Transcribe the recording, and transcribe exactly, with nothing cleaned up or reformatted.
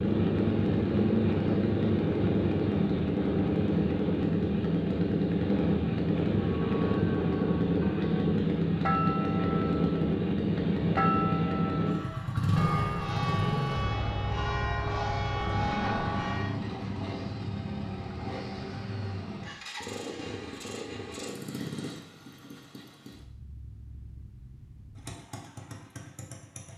(no speech)